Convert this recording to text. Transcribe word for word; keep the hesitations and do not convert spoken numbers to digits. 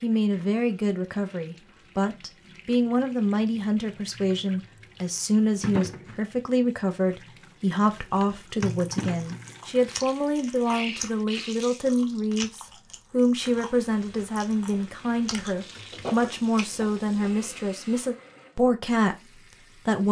He made a very good recovery, but, being one of the mighty hunter persuasion, as soon as he was perfectly recovered, he hopped off to the woods again. She had formerly belonged to the late Littleton Reeves, whom she represented as having been kind to her, much more so than her mistress, Missus Poor cat! That